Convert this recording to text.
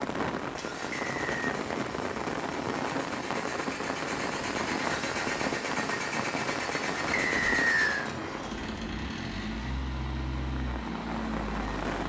(no speech)